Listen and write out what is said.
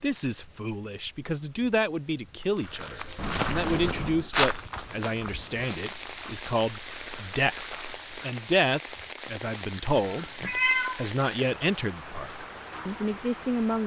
This is foolish, because to do that would be to kill each other, and that would introduce what, as I understand it, is called death. And death, as I've been told, has not yet entered the park. Isn't existing among